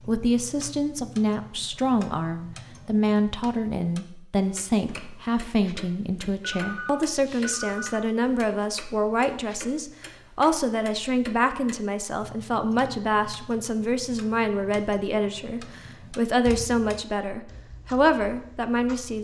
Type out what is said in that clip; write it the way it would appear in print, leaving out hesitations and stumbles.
With the assistance of Knapp's strong arm, the man tottered in, then sank, half fainting, into a chair. All the circumstance that a number of us wore white dresses, also that I shrank back into myself and felt much abashed when some verses of mine were read by the editor, with others so much better. However, that mine received